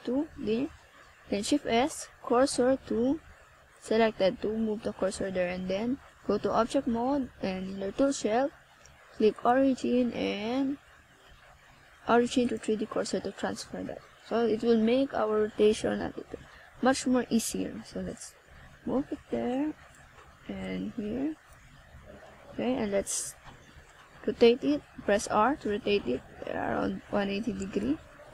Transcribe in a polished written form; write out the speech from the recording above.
to then Shift S, cursor to selected to move the cursor there, and then go to object mode and in the tool shelf click origin and origin to 3D cursor to transfer that. So it will make our rotation much more easier. So let's move it there and here. Okay, and let's rotate it. Press R to rotate it around 180 degree.